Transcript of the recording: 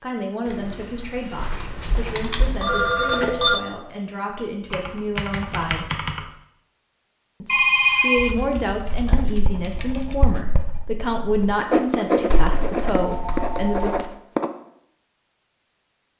Finally, one of them took his trade box, which represented 3 years' toil, and dropped it into a canoe alongside, creating more doubts and uneasiness than the former. The Count would not consent to pass the tow, and the